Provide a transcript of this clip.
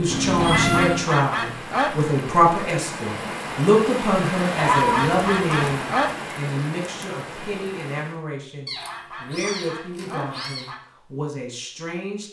who's charged she had traveled with a proper escort, looked upon her as a lovely man, and a mixture of pity and admiration wherewith he regarded her was a strange